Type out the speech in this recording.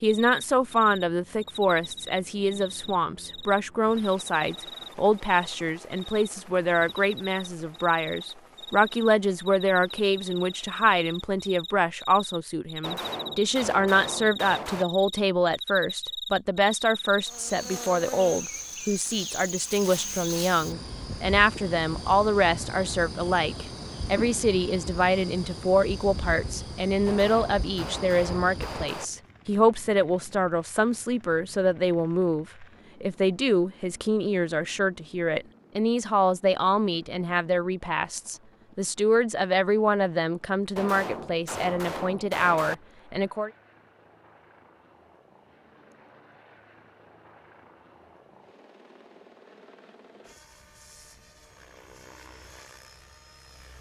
He is not so fond of the thick forests as he is of swamps, brush-grown hillsides, old pastures, and places where there are great masses of briars. Rocky ledges where there are caves in which to hide and plenty of brush also suit him. Dishes are not served up to the whole table at first, but the best are first set before the old, whose seats are distinguished from the young, and after them all the rest are served alike. Every city is divided into 4 equal parts, and in the middle of each there is a marketplace. He hopes that it will startle some sleeper so that they will move. If they do, his keen ears are sure to hear it. In these halls they all meet and have their repasts. The stewards of every one of them come to the marketplace at an appointed hour, and according